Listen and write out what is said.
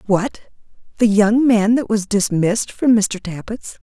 What? The young man that was dismissed from Mr. Tappett's?